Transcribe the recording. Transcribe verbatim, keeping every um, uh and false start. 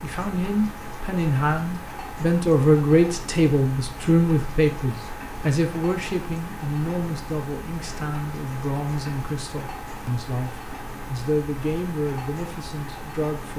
He found him, pen in hand, bent over a great table strewn with papers, as if worshipping an enormous double inkstand of bronze and crystal in his life, as though the game were a beneficent drug for